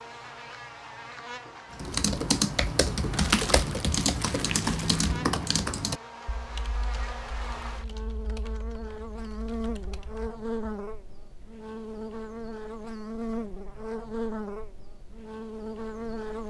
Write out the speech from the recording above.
(no speech)